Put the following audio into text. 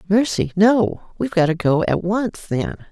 Mercy, no. We've got to go at once then.